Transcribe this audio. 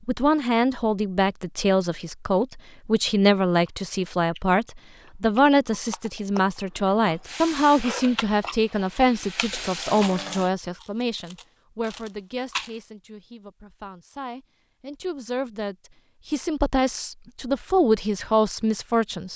With one hand holding back the tails of his coat, which he never liked to see fly apart, the varlet assisted his master to alight. Somehow he seemed to have taken offence at Chichikov's almost joyous exclamation, wherefore the guest hastened to heave a profound sigh, and to observe that he sympathized to the full with his host's misfortunes.